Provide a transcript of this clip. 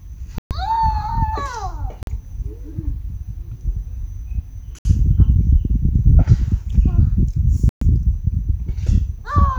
(no speech)